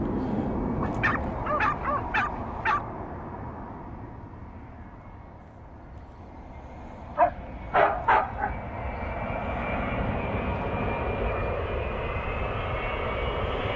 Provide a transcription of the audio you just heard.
(no speech)